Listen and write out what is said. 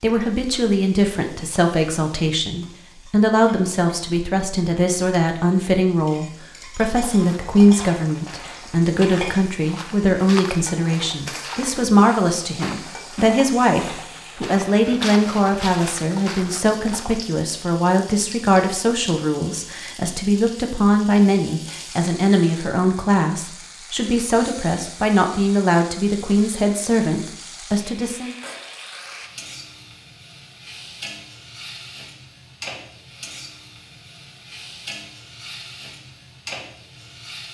They were habitually indifferent to self-exaltation and allowed themselves to be thrust into this or that unfitting role, professing that the Queen's government and the good of the country were their only consideration. This was marvelous to him, that his wife, who as Lady Glencora Palliser had been so conspicuous for a wild disregard of social rules as to be looked upon by many as an enemy of her own class, should be so depressed by not being allowed to be the Queen's head servant as to descend.